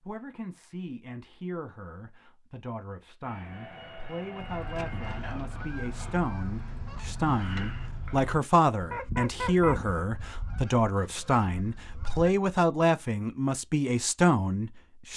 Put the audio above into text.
Whoever can see and hear her, the daughter of Stein, play without laughter must be a stone, Stein, like her father, and hear her, the daughter of Stein, play without laughing must be a stone,